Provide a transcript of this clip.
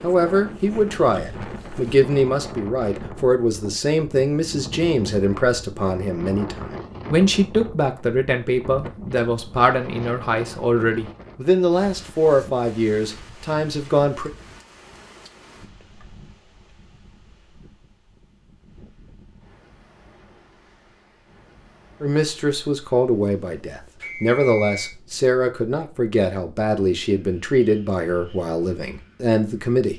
However, he would try it. McGivney must be right, for it was the same thing Mrs. James had impressed upon him many times. When she took back the written paper, there was pardon in her eyes already. Within the last 4 or 5 years, times have gone Her mistress was called away by death. Nevertheless, Sarah could not forget how badly she had been treated by her while living, and the committee.